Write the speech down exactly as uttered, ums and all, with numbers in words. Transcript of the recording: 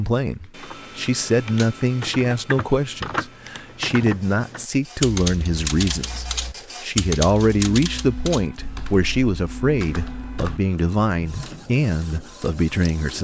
complain. She said nothing, she asked no questions. She did not seek to learn his reasons. She had already reached the point where she was afraid of being divined and of betraying herself.